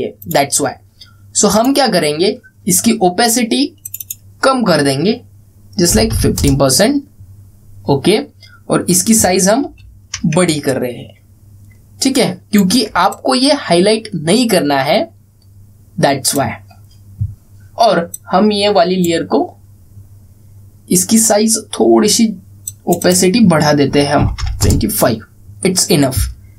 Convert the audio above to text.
That's why. सो हम क्या करेंगे, इसकी ओपेसिटी कम कर देंगे जस्ट लाइक 15%, ओके, और इसकी साइज हम बड़ी कर रहे हैं, ठीक है, क्योंकि आपको ये हाईलाइट नहीं करना है, दैट्स व्हाई। और हम ये वाली लेयर को इसकी साइज थोड़ी सी ओपेसिटी बढ़ा देते हैं हम 25, इट्स इनफ।